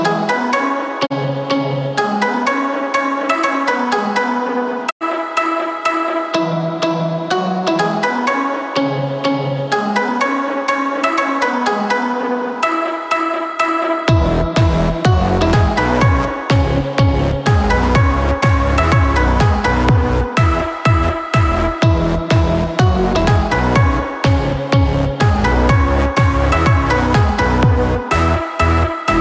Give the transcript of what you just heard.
(no speech)